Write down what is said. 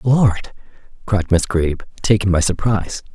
"Lord!" cried Miss Greeb, taken by surprise.